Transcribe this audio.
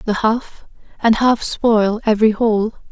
the half and half spoil every hole.